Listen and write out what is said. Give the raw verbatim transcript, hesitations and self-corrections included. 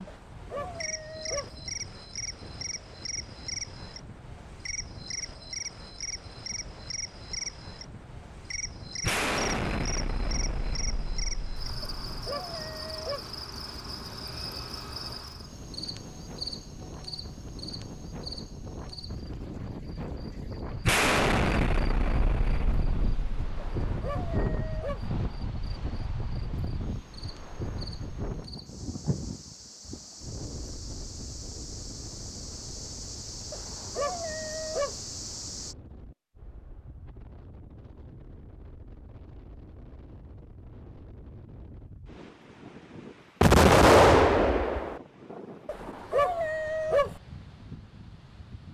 (no speech)